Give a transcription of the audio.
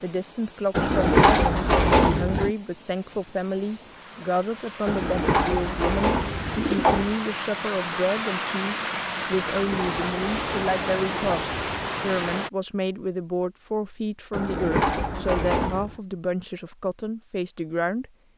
The distant clock struck 11, and a hungry but thankful family gathered upon the bed of the old woman to continue the supper of bread and cheese, with only the moon to light their repast. Pyramid was made with a board 4 feet from the earth, so that half of the bunches of cotton faced the ground